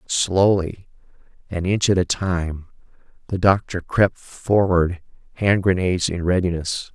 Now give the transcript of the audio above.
Slowly, an inch at a time, the doctor crept forward, hand grenades in readiness.